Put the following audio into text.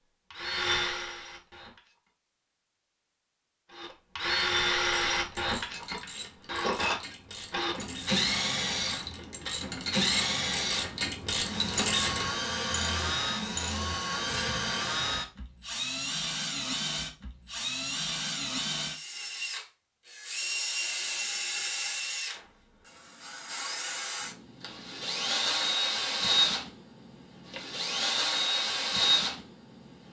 (no speech)